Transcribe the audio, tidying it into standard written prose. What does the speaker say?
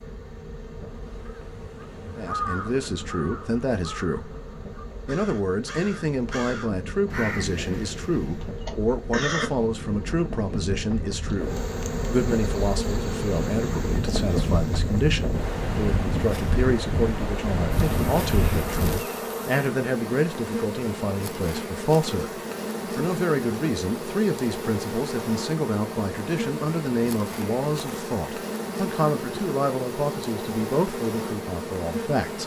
And this is true, then that is true. In other words, anything implied by a true proposition is true, or whatever follows from a true proposition is true. A good many philosophers have failed adequately to satisfy this condition. They have constructed theories according to which all our thinking ought to have been true, and have then had the greatest difficulty in finding a place for falsehood. For no very good reason, 3 of these principles have been singled out by tradition under the name of laws of thought, uncommon for 2 rival hypotheses to be both further proof for all the facts.